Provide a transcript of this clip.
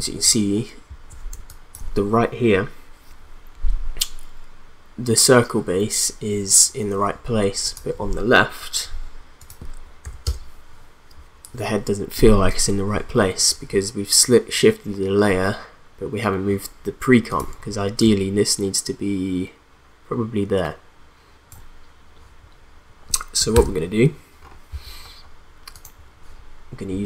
as you can see, the right here, the circle base is in the right place, but on the left the head doesn't feel like it's in the right place because we've shifted the layer but we haven't moved the pre-comp, because ideally this needs to be probably there. So what we're going to do, I'm going to use